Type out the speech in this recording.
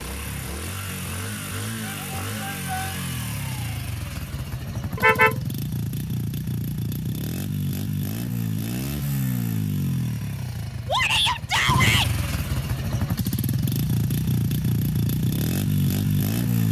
(no speech)